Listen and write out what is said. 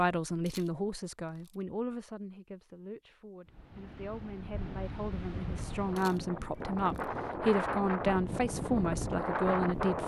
bridles and letting the horses go, when all of a sudden he gives the lurch forward, and if the old man hadn't laid hold of him in his strong arms and propped him up, he'd have gone down face foremost like a girl in a dead